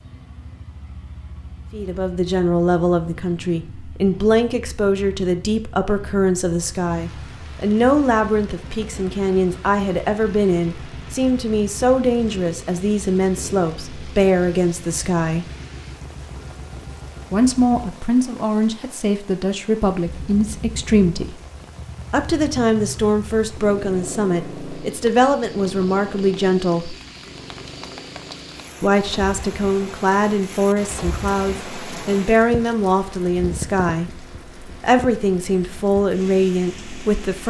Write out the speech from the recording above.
feet above the general level of the country, in blank exposure to the deep upper currents of the sky, and no labyrinth of peaks and canyons I had ever been in seemed to me so dangerous as these immense slopes, bare against the sky. Once more, a Prince of Orange had saved the Dutch Republic in its extremity. Up to the time the storm first broke on the summit, its development was remarkably gentle. White Shasta cone clad in forests and clouds, and bearing them loftily in the sky. Everything seemed full and radiant, with the